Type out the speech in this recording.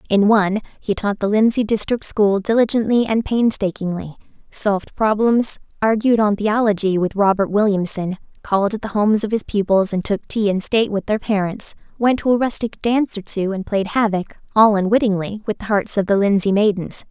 In one, he taught the Lindsay District School diligently and painstakingly, solved problems, argued on theology with Robert Williamson, called at the homes of his pupils and took tea in state with their parents, went to a rustic dance or two and played havoc, all unwittingly, with the hearts of the Lindsay maidens.